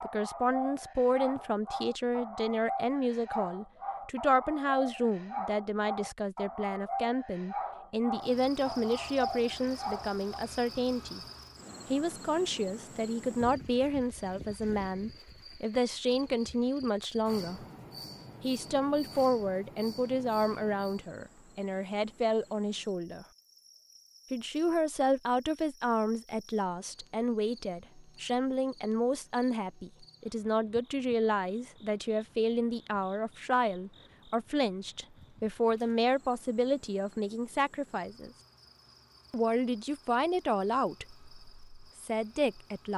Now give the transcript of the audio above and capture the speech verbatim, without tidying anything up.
The correspondents poured in from theatre, dinner and music hall to Torpenhow's room that they might discuss their plan of campaign in the event of military operations becoming a certainty. He was conscious that he could not bear himself as a man if the strain continued much longer. He stumbled forward and put his arm around her, and her head fell on his shoulder. She drew herself out of his arms at last and waited, trembling and most unhappy. It is not good to realize that you have failed in the hour of trial or flinched before the mere possibility of making sacrifices. "Well, did you find it all out?" said Dick at last.